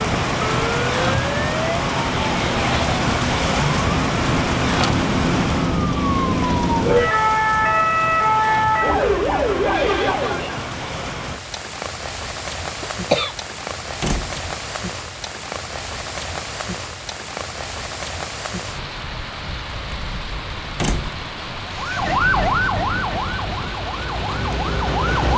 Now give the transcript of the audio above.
(no speech)